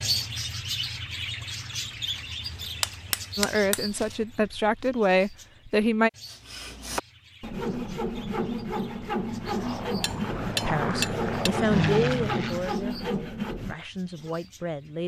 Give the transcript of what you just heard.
the earth in such an abstracted way that he might Paris, they found daily at the door of their home rations of white bread laid